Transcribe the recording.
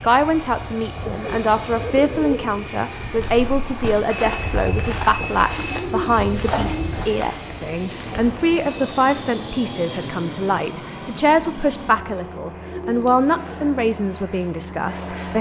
Guy went out to meet him, and after a fearful encounter was able to deal a death blow with his battle axe behind the beast's ear. And 3 of the 5-cent pieces had come to light. The chairs were pushed back a little, and while nuts and raisins were being discussed,